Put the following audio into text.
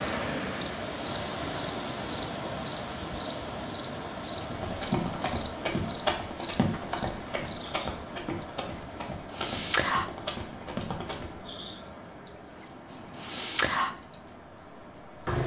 (no speech)